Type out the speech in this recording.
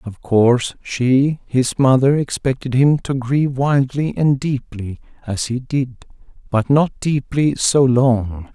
Of course, she, his mother, expected him to grieve wildly and deeply, as he did, but not deeply so long.